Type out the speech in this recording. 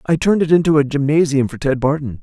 I turned it into a gymnasium for Ted Barton.